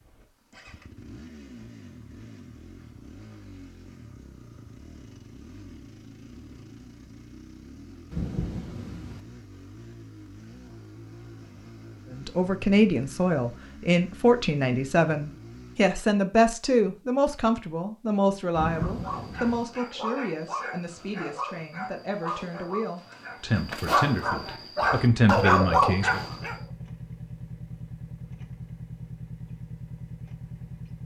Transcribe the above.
Over Canadian soil in 1497. Yes, and the best too, the most comfortable, the most reliable, the most luxurious, and the speediest train that ever turned a wheel. Tempt for tenderfoot, a content bit in my case.